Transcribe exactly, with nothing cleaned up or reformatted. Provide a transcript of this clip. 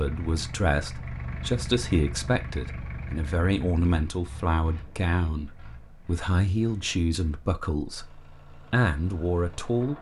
Edward was dressed, just as he expected, in a very ornamental flowered gown, with high-heeled shoes and buckles, and wore a tall